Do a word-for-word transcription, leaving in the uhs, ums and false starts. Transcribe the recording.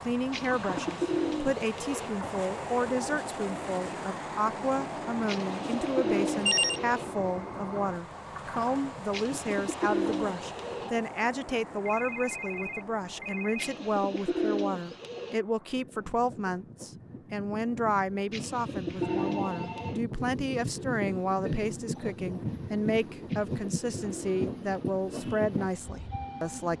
Cleaning hairbrushes. Put a teaspoonful or dessert spoonful of aqua ammonia into a basin half full of water. Comb the loose hairs out of the brush. Then agitate the water briskly with the brush and rinse it well with clear water. It will keep for twelve months and when dry may be softened with warm water. Do plenty of stirring while the paste is cooking and make of consistency that will spread nicely. It's like